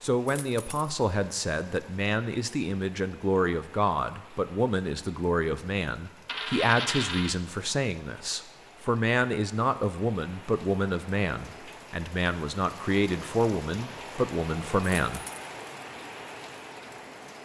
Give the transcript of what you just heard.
So when the apostle had said that man is the image and glory of God, but woman is the glory of man, he adds his reason for saying this. For man is not of woman, but woman of man, and man was not created for woman, but woman for man.